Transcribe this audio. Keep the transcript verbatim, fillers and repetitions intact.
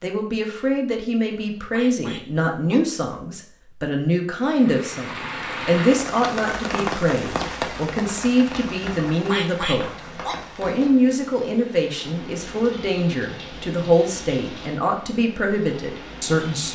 They will be afraid that he may be praising not new songs, but a new kind of song, and this ought not to be praised, or conceived to be the meaning of the poet. For any musical innovation is full of danger to the whole state, and ought to be prohibited. Certain